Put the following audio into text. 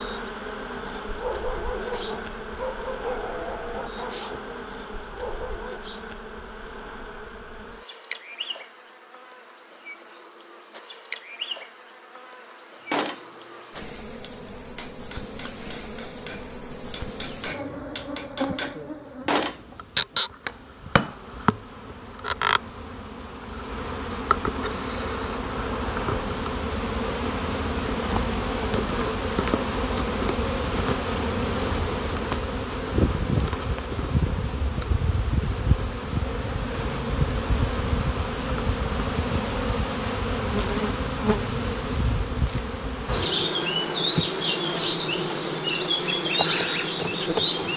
(no speech)